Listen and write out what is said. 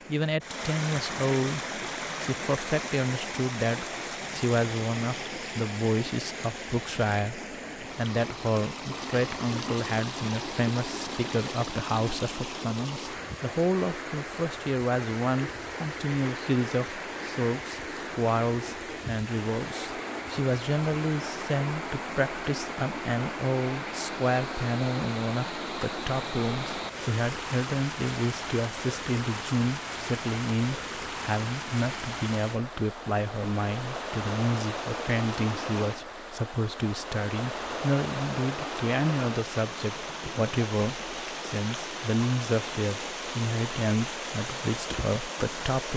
Even at 10 years old, she perfectly understood that she was one of the voices of Brookshire, and that her great-uncle had been a famous Speaker of the House of Commons. The whole of her first year was one continual series of sulks, quarrels, and revolts. She was generally sent to practice on an old square piano in one of the top rooms. She had ardently wished to assist in the June settling in, having not been able to apply her mind to the music or painting she was supposed to be studying, nor indeed to any other subject whatever, since the news of their inheritance had reached her. The top